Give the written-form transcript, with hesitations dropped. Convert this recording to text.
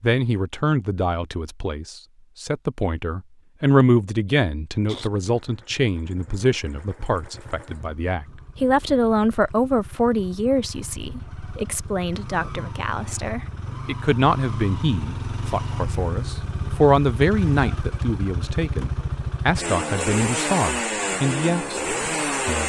Then he returned the dial to its place, set the pointer, and removed it again to note the resultant change in the position of the parts affected by the act. He left it alone for over 40 years, you see, explained Dr. McAllister. It could not have been he, thought Carthoris, for on the very night that Thuvia was taken, Ascot had been in Busan, and yet...